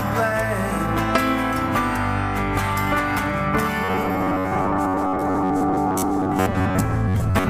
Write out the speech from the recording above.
(no speech)